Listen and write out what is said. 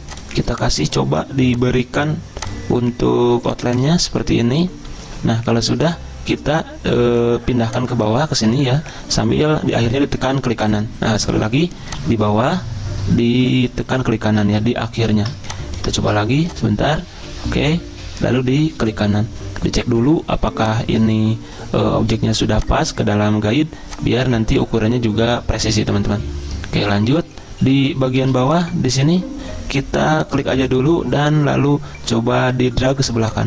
kita kasih coba diberikan untuk outline-nya seperti ini. Nah, kalau sudah kita pindahkan ke bawah ke sini ya, sambil di akhirnya ditekan klik kanan. Nah, sekali lagi di bawah ditekan klik kanan ya di akhirnya. Kita coba lagi sebentar. Oke, lalu di klik kanan. Dicek dulu apakah ini objeknya sudah pas ke dalam guide, biar nanti ukurannya juga presisi teman-teman. Oke, lanjut di bagian bawah di sini kita klik aja dulu dan lalu coba di drag ke sebelah kanan.